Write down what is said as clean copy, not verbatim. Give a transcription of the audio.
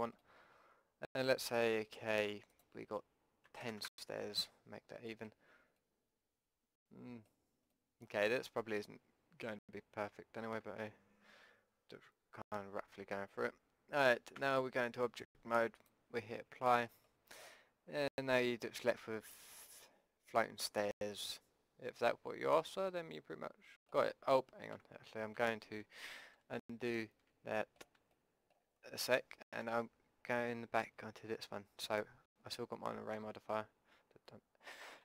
one. And let's say, okay, we got 10 stairs, make that even. Okay, this probably isn't going to be perfect anyway, but just kind of roughly going through it. Alright, now we're going to object mode, we hit apply, and now you're just left with floating stairs. If that's what you're after, then you pretty much got it. Oh, hang on, actually I'm going to undo that a sec, and I'm going back onto this one. So I still got my array modifier.